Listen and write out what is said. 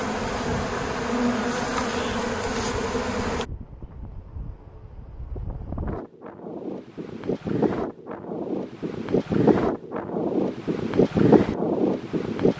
(no speech)